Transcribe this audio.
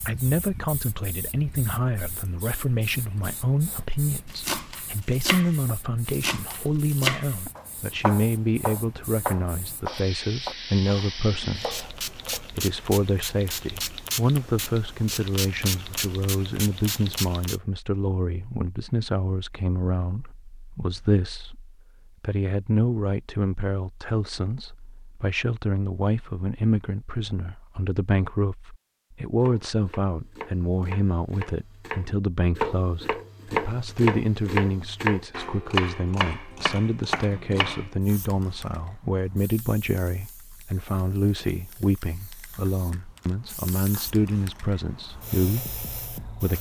I've never contemplated anything higher than the reformation of my own opinions, and basing them on a foundation wholly my own. That she may be able to recognize the faces and know the persons. It is for their safety. One of the first considerations which arose in the business mind of Mr. Lorry when business hours came around was this, that he had no right to imperil Tellson's by sheltering the wife of an immigrant prisoner under the bank roof. It wore itself out, and wore him out with it, until the bank closed. They passed through the intervening streets as quickly as they might, ascended the staircase of the new domicile, were admitted by Jerry, and found Lucy weeping, alone. A man stood in his presence, who, with a